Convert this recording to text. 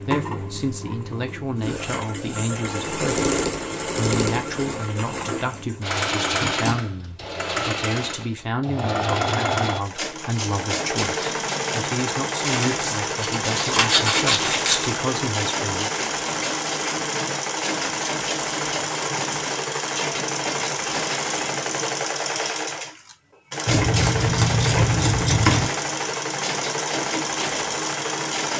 Therefore, since the intellectual nature of the angels is perfect, only natural and not deductive knowledge is to be found in them. But there is to be found in them ultimate love and love of choice. And he is not so moved by what he does not like himself, because he has free will.